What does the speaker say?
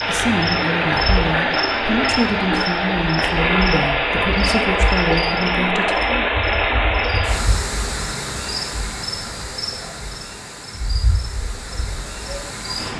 The sun, already high, penetrated into the room through the window, the curtains of which Valerie had neglected to pull.